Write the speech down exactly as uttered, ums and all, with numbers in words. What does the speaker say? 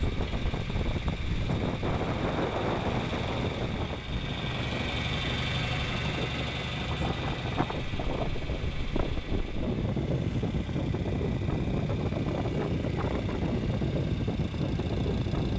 (no speech)